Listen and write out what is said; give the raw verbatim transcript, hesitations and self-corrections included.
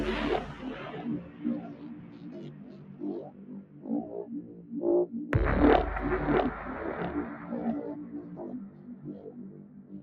(no speech)